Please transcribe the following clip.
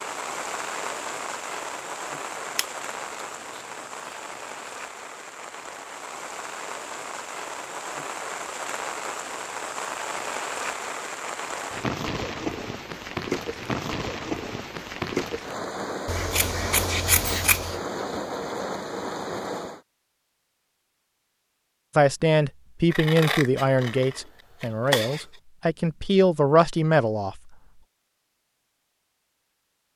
If I stand peeping in through the iron gates and rails, I can peel the rusty metal off.